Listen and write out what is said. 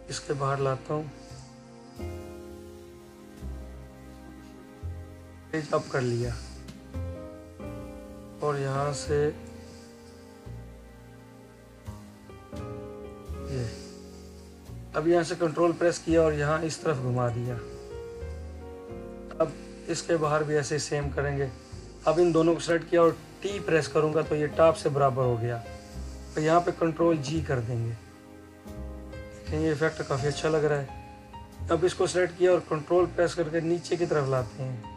इसके बाहर लाता हूँ, पेज अप कर लिया और यहाँ से ये अब यहाँ से कंट्रोल प्रेस किया और यहाँ इस तरफ घुमा दिया। अब इसके बाहर भी ऐसे सेम करेंगे। अब इन दोनों को सेलेक्ट किया और टी प्रेस करूँगा तो ये टॉप से बराबर हो गया। तो यहाँ पे कंट्रोल जी कर देंगे। ये इफेक्ट काफ़ी अच्छा लग रहा है। अब इसको सेलेक्ट किया और कंट्रोल प्रेस करके नीचे की तरफ लाते हैं।